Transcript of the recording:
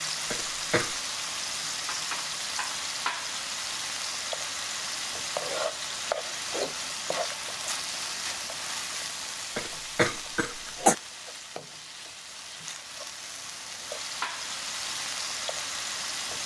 (no speech)